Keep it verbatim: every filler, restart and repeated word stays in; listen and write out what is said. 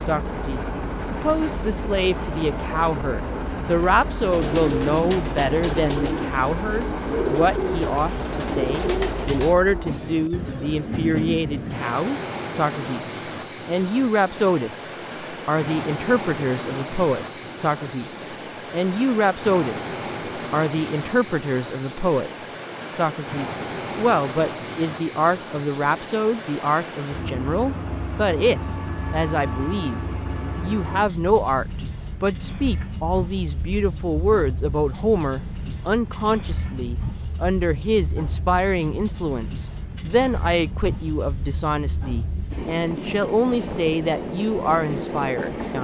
Socrates, suppose the slave to be a cowherd. The rhapsode will know better than the cowherd what he ought to say in order to soothe the infuriated cows? Socrates, and you rhapsodists are the interpreters of the poets. Socrates, and you rhapsodists are the interpreters of the poets. Socrates, well, but is the art of the rhapsode the art of the general? But if, as I believe, you have no art, but speak all these beautiful words about Homer unconsciously under his inspiring influence, then I acquit you of dishonesty, and shall only say that you are inspired.